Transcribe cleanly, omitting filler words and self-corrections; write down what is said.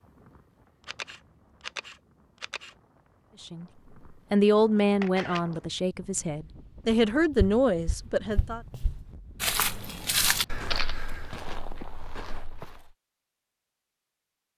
And the old man went on with a shake of his head. They had heard the noise, but had thought...